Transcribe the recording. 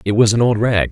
It was an old rag.